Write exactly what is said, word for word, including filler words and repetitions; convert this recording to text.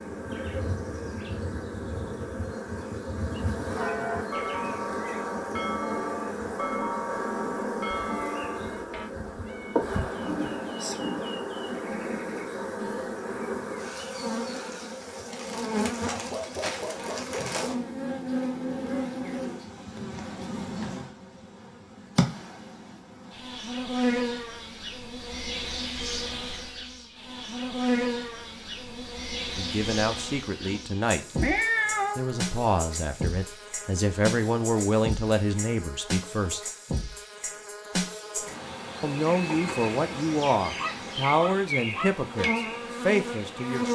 Given out secretly tonight. There was a pause after it, as if everyone were willing to let his neighbor speak first. I'll know you for what you are, cowards and hypocrites, faithless to your